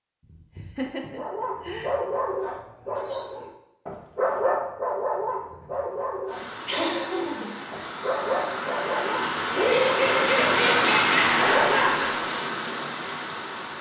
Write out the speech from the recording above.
(no speech)